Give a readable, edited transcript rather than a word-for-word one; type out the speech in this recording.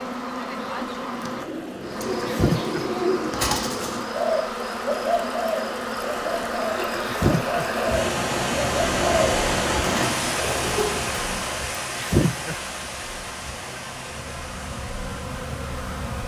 (no speech)